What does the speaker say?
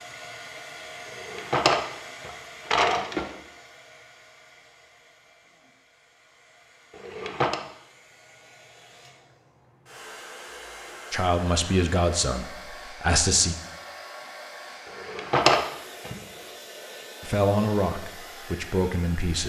Child must be his godson. Asked to see. Fell on a rock, which broke him in pieces.